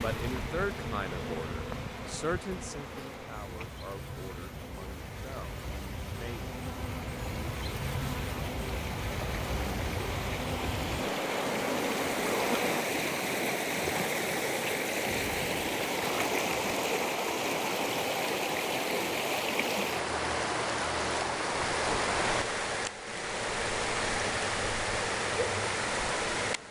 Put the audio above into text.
But in the third kind of order, certain symphony powers are ordered among themselves.